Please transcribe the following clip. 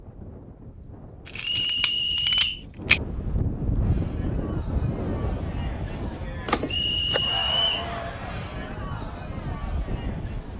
(no speech)